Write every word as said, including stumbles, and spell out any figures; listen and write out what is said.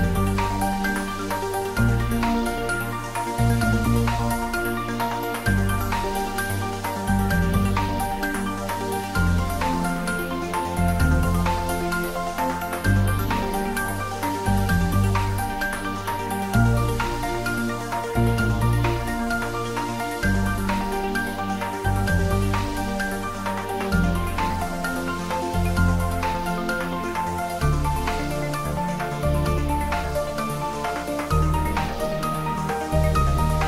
(no speech)